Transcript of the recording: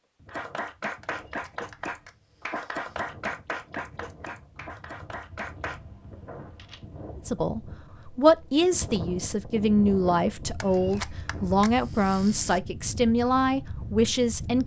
What is the use of giving new life to old, long outgrown psychic stimuli, wishes, and